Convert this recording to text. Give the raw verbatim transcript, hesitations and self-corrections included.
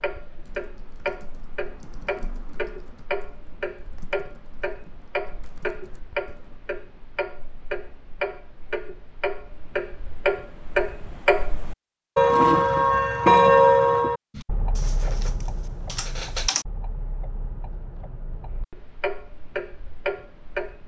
(no speech)